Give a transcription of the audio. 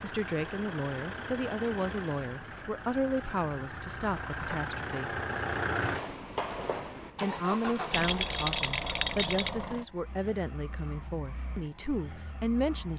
Mr. Drake and the lawyer, for the other was a lawyer, were utterly powerless to stop the catastrophe. An ominous sound of talking. The justices were evidently coming forth. Me too, and mention it